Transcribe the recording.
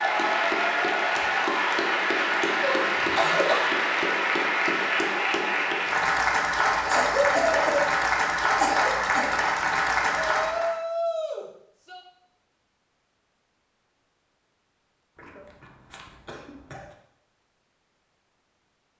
(no speech)